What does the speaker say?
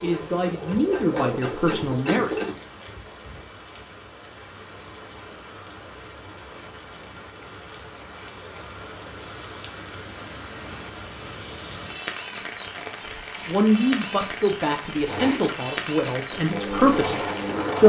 is guided neither by their personal merit one needs but to go back to the essential thought of wealth and its purposes.